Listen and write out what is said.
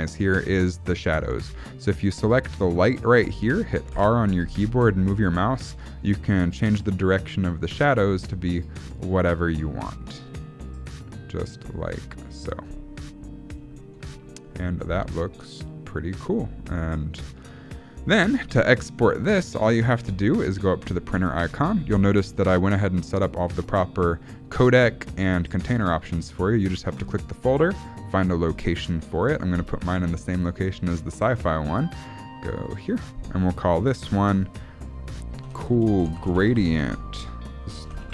here is the shadows. So if you select the light right here, hit R on your keyboard and move your mouse, you can change the direction of the shadows to be whatever you want. Just like so. And that looks pretty cool. And then to export this, all you have to do is go up to the printer icon. You'll notice that I went ahead and set up all of the proper codec and container options for you. You just have to click the folder, find a location for it. I'm going to put mine in the same location as the sci-fi one. Go here, and we'll call this one Cool Gradient